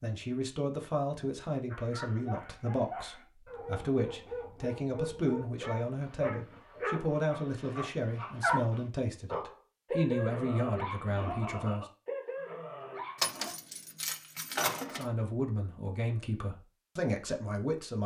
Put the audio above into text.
Then she restored the file to its hiding place and relocked the box, after which, taking up a spoon which lay on her table, she poured out a little of the sherry and smelled and tasted it. He knew every yard of the ground he traversed. Sign of woodman or gamekeeper. Nothing except my wits and